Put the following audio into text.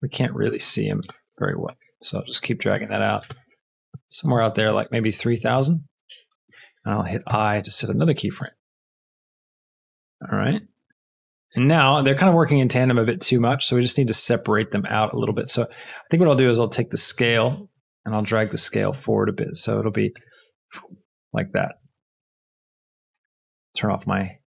we can't really see them very well. So I'll just keep dragging that out. Somewhere out there, like maybe 3000. And I'll hit I to set another keyframe. All right. And now they're kind of working in tandem a bit too much, so we just need to separate them out a little bit. So I think what I'll do is I'll take the scale and I'll drag the scale forward a bit. So it'll be like that. Turn off my